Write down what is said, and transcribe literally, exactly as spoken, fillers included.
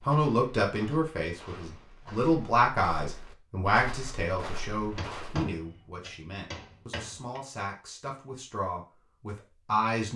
Pono looked up into her face with his little black eyes and wagged his tail to show he knew what she meant. It was a small sack stuffed with straw with eyes